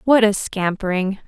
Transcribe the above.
What a scampering.